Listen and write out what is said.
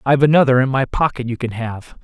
I've another in my pocket you can have.